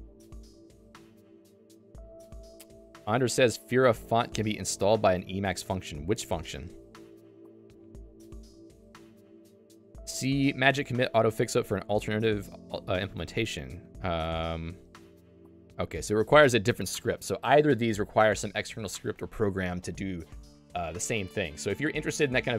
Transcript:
Anders says Fira font can be installed by an Emacs function. Which function? See magic commit autofixup for an alternative implementation. Okay, so it requires a different script. So either of these require some external script or program to do the same thing. So if you're interested in that kind of